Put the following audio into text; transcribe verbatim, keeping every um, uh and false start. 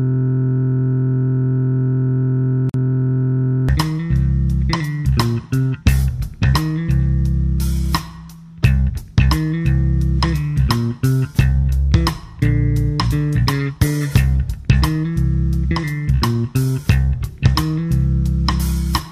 (no speech)